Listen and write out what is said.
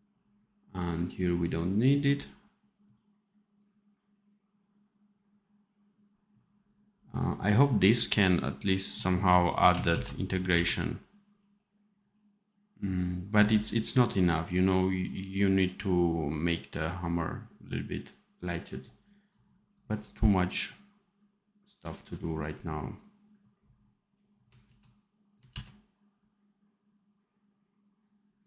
And here we don't need it. I hope this can at least somehow add that integration. But it's not enough, you know, you need to make the hammer a little bit lighted. But too much stuff to do right now.